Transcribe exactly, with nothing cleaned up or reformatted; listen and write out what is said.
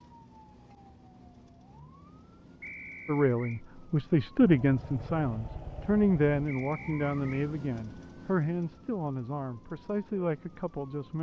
the railing, which they stood against in silence, turning then and walking down the nave again, her hand still on his arm, precisely like a couple just